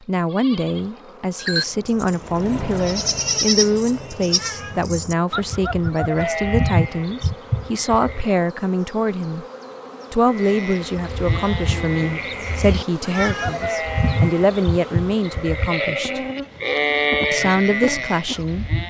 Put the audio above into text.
Now one day, as he was sitting on a fallen pillar in the ruined place that was now forsaken by the rest of the Titans, he saw a pair coming toward him. 12 labors you have to accomplish for me, said he to Heracles, and 11 yet remain to be accomplished. At the sound of this clashing,